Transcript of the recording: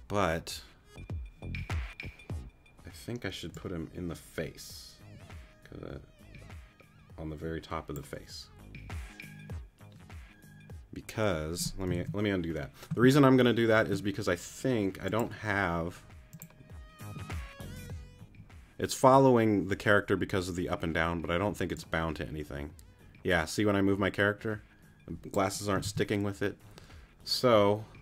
But I think I should put him in the face, on the very top of the face. Because let me undo that. The reason I'm going to do that is because I think I don't have. It's following the character because of the up and down, but I don't think it's bound to anything. Yeah, see when I move my character, the glasses aren't sticking with it. So